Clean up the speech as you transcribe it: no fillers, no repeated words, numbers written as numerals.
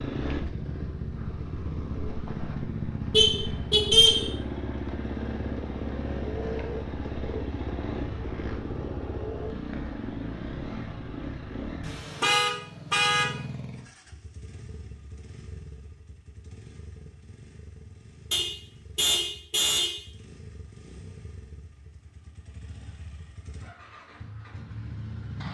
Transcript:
(no speech)